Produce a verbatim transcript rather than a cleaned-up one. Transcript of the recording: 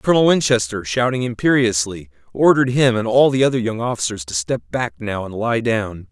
Colonel Winchester, shouting imperiously, ordered him and all the other young officers to step back now and lie down.